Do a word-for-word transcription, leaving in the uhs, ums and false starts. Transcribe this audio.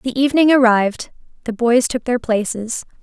The evening arrived. The boys took their places.